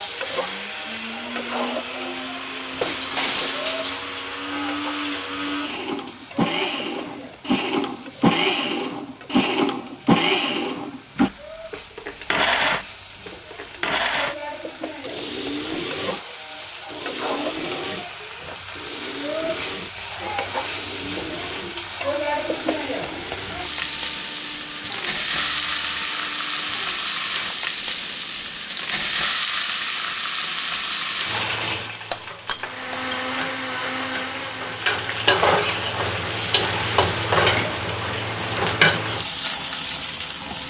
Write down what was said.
(no speech)